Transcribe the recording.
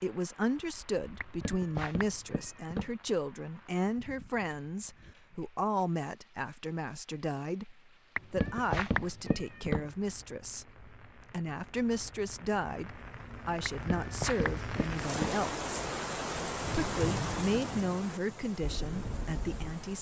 It was understood between my mistress and her children and her friends, who all met after master died, that I was to take care of mistress, and after mistress died I should not serve anybody else. Quickly made known her condition at the Auntie